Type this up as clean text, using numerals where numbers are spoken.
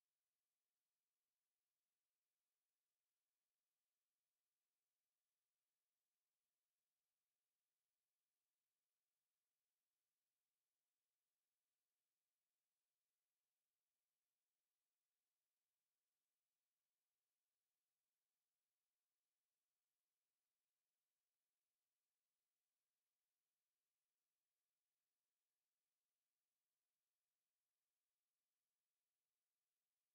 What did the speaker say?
(no speech)